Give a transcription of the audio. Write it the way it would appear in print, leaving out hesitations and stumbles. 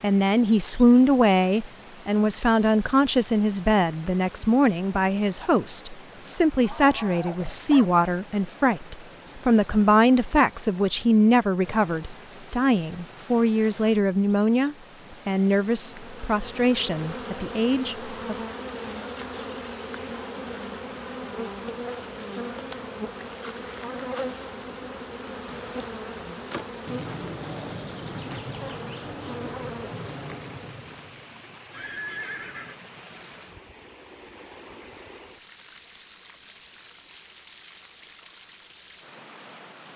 and then he swooned away and was found unconscious in his bed the next morning by his host, simply saturated with seawater and fright, from the combined effects of which he never recovered, dying 4 years later of pneumonia and nervous prostration at the age of